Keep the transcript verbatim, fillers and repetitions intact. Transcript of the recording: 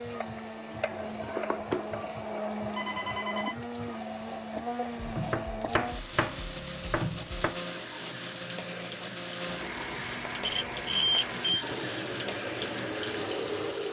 (no speech)